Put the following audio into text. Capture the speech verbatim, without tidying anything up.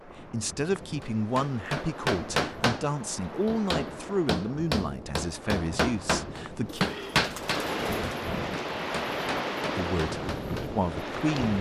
Instead of keeping one happy court and dancing all night through in the moonlight as is Fairy's use, the king would, while the queen